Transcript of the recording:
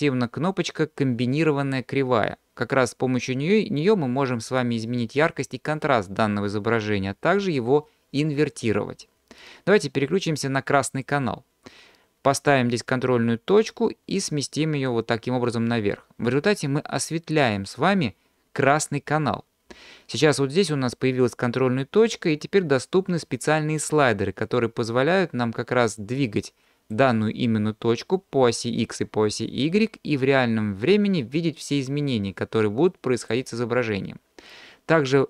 активна кнопочка «Комбинированная кривая». Как раз с помощью нее мы можем с вами изменить яркость и контраст данного изображения, а также его инвертировать. Давайте переключимся на красный канал. Поставим здесь контрольную точку и сместим ее вот таким образом наверх. В результате мы осветляем с вами красный канал. Сейчас вот здесь у нас появилась контрольная точка, и теперь доступны специальные слайдеры, которые позволяют нам как раз двигать данную именно точку по оси X и по оси Y и в реальном времени видеть все изменения, которые будут происходить с изображением. Также